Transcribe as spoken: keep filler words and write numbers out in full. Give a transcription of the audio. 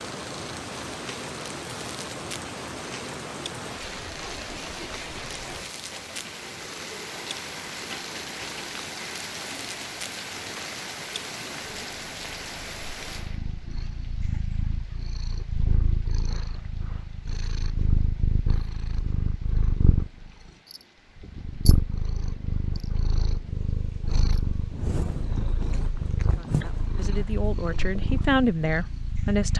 The old orchard. He found him there, and his